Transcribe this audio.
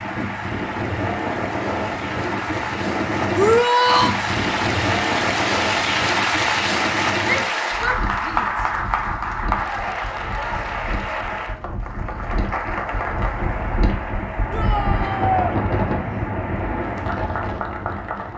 (no speech)